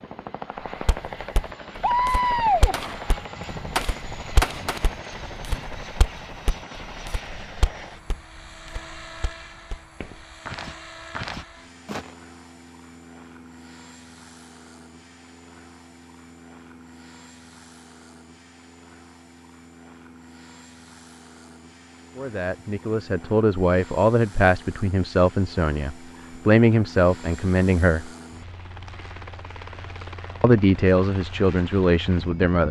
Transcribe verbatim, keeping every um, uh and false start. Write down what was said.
Before that, Nicholas had told his wife all that had passed between himself and Sonia, blaming himself and commending her. All the details of his children's relations with their mother.